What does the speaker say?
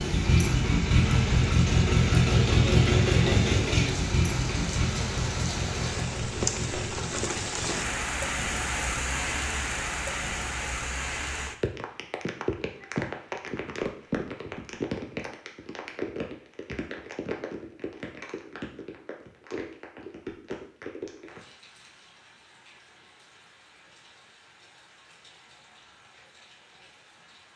(no speech)